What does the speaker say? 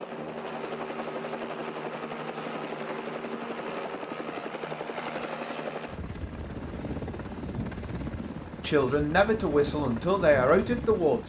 Children never to whistle until they are out of the woods.